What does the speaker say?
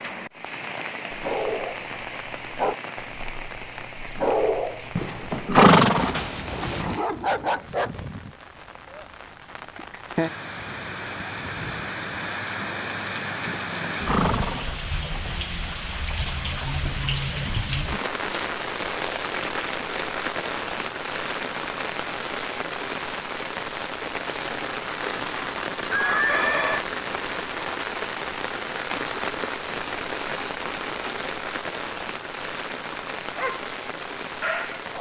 (no speech)